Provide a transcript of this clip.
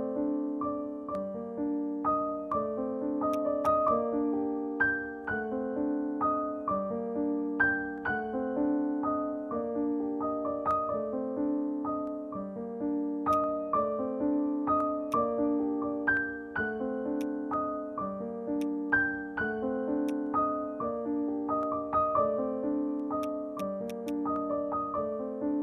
(no speech)